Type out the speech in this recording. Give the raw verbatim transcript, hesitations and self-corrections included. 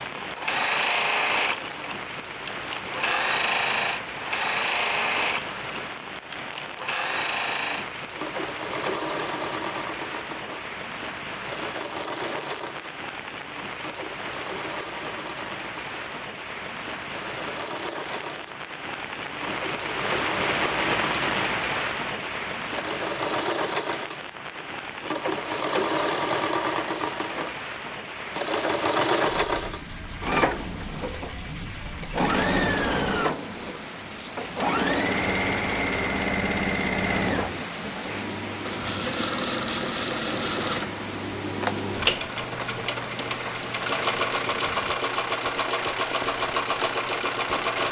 (no speech)